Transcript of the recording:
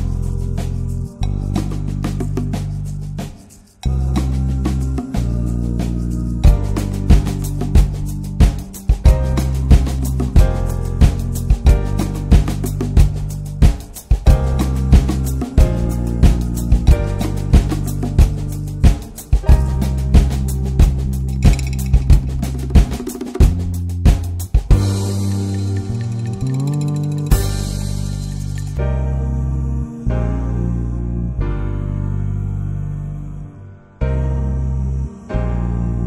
(no speech)